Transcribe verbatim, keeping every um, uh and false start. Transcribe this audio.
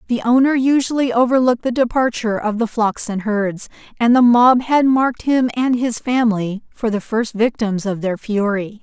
The owner usually overlooked the departure of the flocks and herds, and the mob had marked him and his family for the first victims of their fury.